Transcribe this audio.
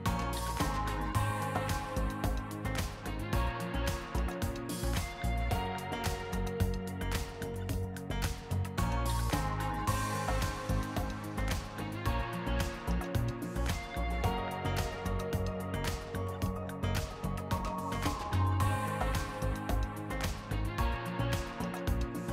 (no speech)